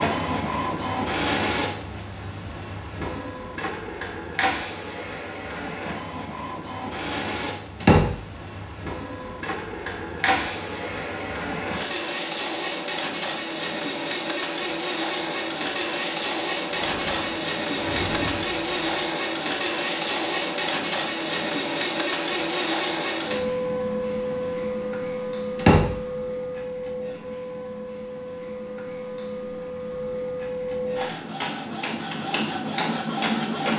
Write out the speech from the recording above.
(no speech)